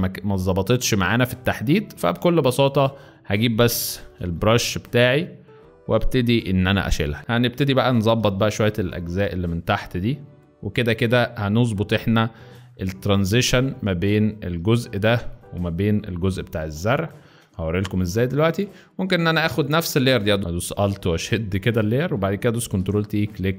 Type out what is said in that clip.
ما اتظبطتش معانا في التحديد، فبكل بساطة هجيب بس البرش بتاعي وابتدي ان انا اشيلها. هنبتدي بقى نظبط بقى شوية الاجزاء اللي من تحت دي، وكده كده هنظبط احنا الترانزيشن ما بين الجزء ده وما بين الجزء بتاع الزرع. هوريلكم ازاي دلوقتي. ممكن ان انا اخد نفس اللاير دي، ادوس الت واشد كده اللاير، وبعد كده ادوس كنترول تي كليك